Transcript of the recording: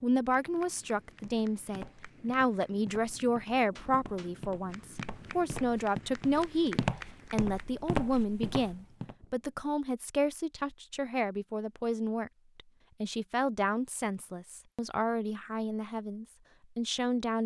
When the bargain was struck, the dame said, "Now let me dress your hair properly for once." Poor Snowdrop took no heed, and let the old woman begin. But the comb had scarcely touched her hair before the poison worked, and she fell down senseless. It was already high in the heavens, and shone down